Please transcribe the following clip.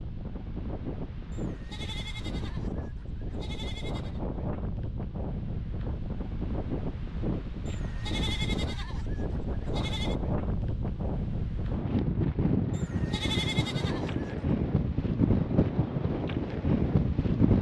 (no speech)